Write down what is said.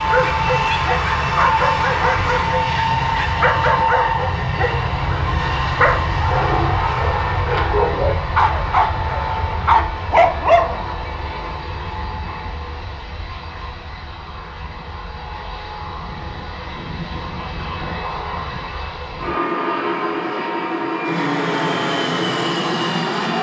(no speech)